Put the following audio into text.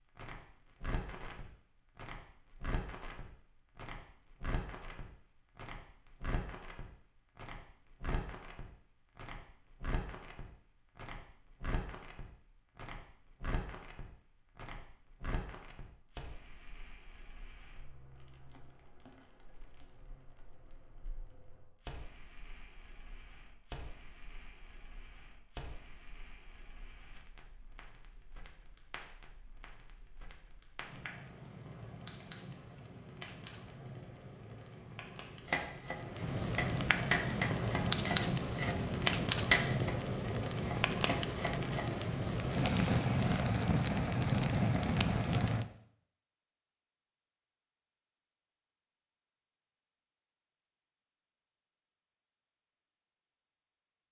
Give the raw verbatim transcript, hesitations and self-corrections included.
(no speech)